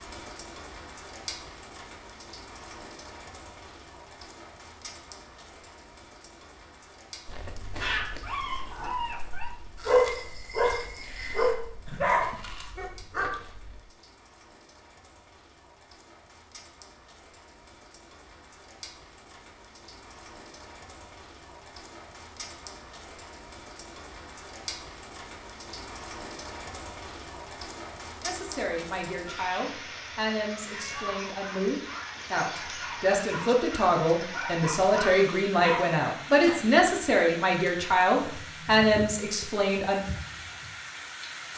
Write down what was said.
My dear child, Adams explained anew. Out. Destin flipped the toggle and the solitary green light went out. But it's necessary, my dear child, Adams explained